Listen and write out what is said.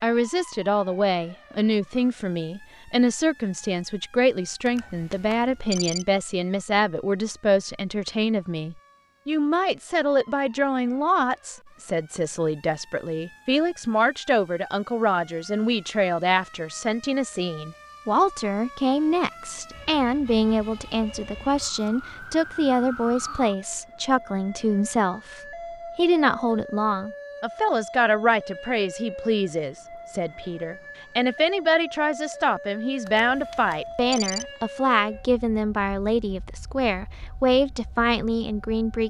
I resisted all the way, a new thing for me, and a circumstance which greatly strengthened the bad opinion Bessie and Miss Abbott were disposed to entertain of me. "You might settle it by drawing lots," said Cicely desperately. Felix marched over to Uncle Roger's, and we trailed after, scenting a scene. Walter came next, and, being able to answer the question, took the other boy's place, chuckling to himself. He did not hold it long. "A fellow's got a right to praise he pleases," said Peter, "and if anybody tries to stop him, he's bound to fight." Banner, a flag given them by Our Lady of the Square, waved defiantly in Green Brick